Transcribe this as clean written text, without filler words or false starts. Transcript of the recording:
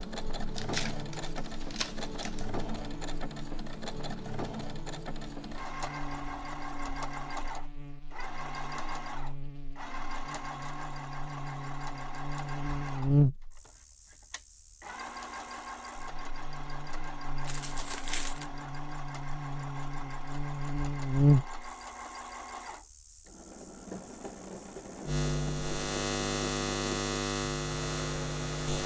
(no speech)